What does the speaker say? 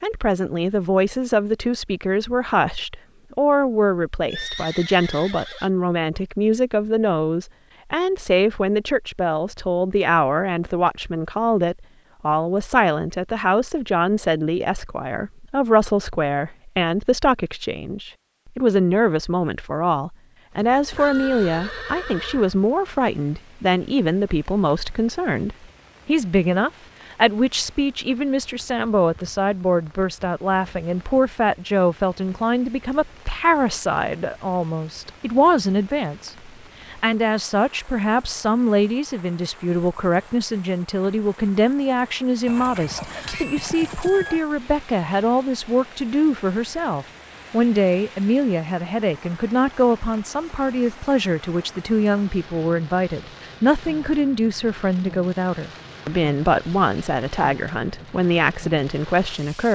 And presently the voices of the two speakers were hushed, or were replaced by the gentle but unromantic music of the nose, and save when the church bells tolled the hour and the watchman called it, all was silent at the house of John Sedley, Esquire, of Russell Square, and the Stock Exchange. It was a nervous moment for all, and as for Amelia, I think she was more frightened than even the people most concerned. "He's big enough," at which speech even Mr. Sambo at the sideboard burst out laughing, and poor fat Joe felt inclined to become a parricide almost. It was an advance. And as such, perhaps some ladies of indisputable correctness and gentility will condemn the action as immodest, but you see, poor dear Rebecca had all this work to do for herself. One day Amelia had a headache and could not go upon some party of pleasure to which the two young people were invited. Nothing could induce her friend to go without her. Been but once at a tiger hunt, when the accident in question occurred.